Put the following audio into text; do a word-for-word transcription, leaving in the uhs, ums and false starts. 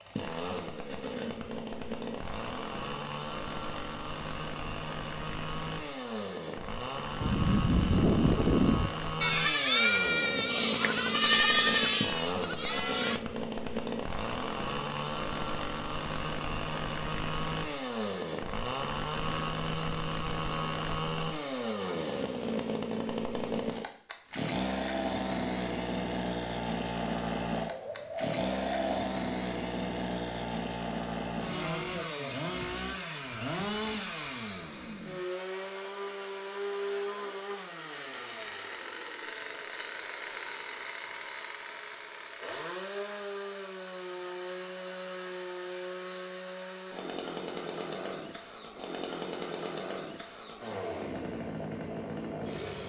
(no speech)